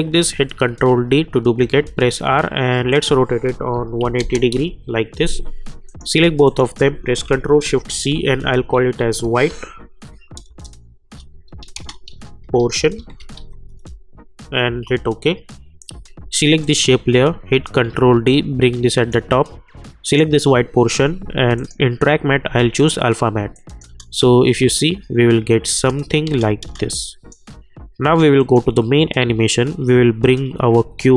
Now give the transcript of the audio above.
Like this, hit Ctrl D to duplicate, press R, and let's rotate it on 180 degree like this. Select both of them, press Ctrl Shift C, and I'll call it as white portion and hit OK. Select the shape layer, hit Ctrl D, bring this at the top. Select this white portion, and in track matte I'll choose alpha matte. So if you see, we will get something like this. Now we will go to the main animation. We will bring our cube